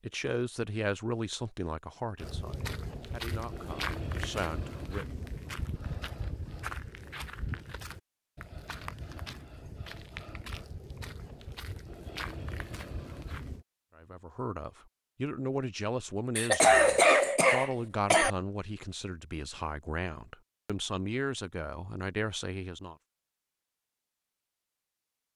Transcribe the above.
It shows that he has really something like a heart inside, had he not come or signed written. I've ever heard of. You don't know what a jealous woman is? Caudle had got upon what he considered to be his high ground. Some years ago, and I dare say he has not